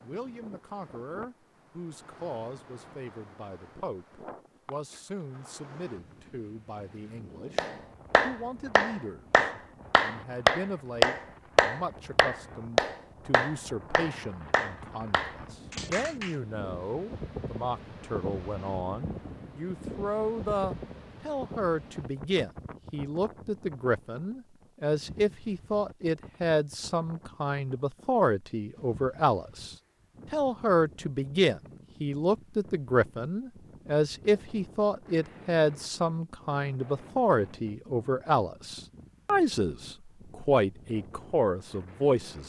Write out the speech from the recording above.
William the Conqueror, whose cause was favored by the Pope, was soon submitted to by the English, who wanted leaders, and had been of late much accustomed to usurpation and conquest. Then, you know, the Mock Turtle went on, you throw the... Tell her to begin. He looked at the Gryphon as if he thought it had some kind of authority over Alice. Tell her to begin. He looked at the Gryphon as if he thought it had some kind of authority over Alice. Rises. Quite a chorus of voices